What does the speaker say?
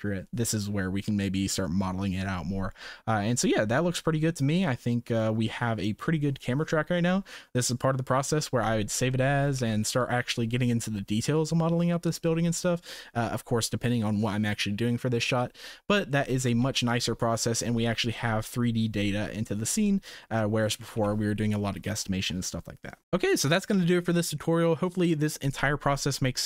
accurate, this is where we can maybe start modeling it out more. And so yeah, that looks pretty good to me. I think we have a pretty good camera track right now. This is part of the process where I would save it as and start actually getting into the details of modeling out this building and stuff, of course depending on what I'm actually doing for this shot. But that is a much nicer process, and we actually have 3D data into the scene, whereas before we were doing a lot of guesstimation and stuff like that. Okay, so that's going to do it for this tutorial. Hopefully this entire process makes